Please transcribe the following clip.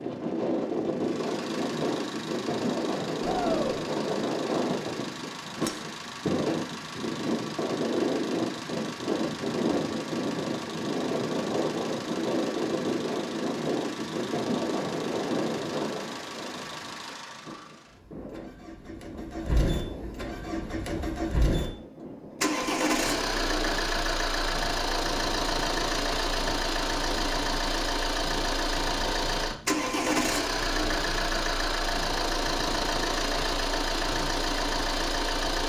(no speech)